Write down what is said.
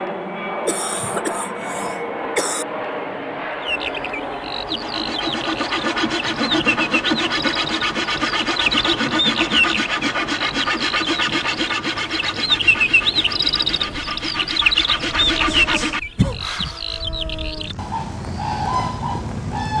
(no speech)